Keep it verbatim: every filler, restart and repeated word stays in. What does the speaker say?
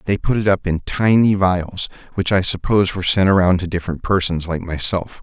They put it up in tiny vials, which I suppose were sent around to different persons like myself.